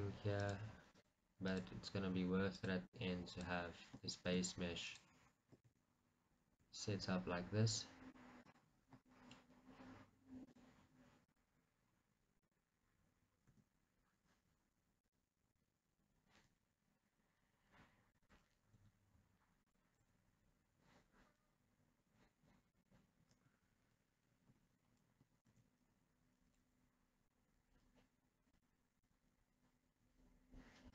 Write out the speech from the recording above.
here, but it's going to be worth it at the end to have this base mesh set up like this.